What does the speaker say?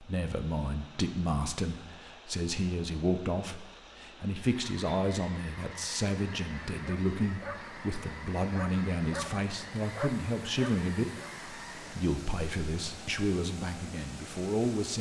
"Never mind, Dick Marston," says he as he walked off, and he fixed his eyes on me, that savage and deadly looking, with the blood running down his face, that I couldn't help shivering a bit. "You'll pay for this." We was back again before all was said.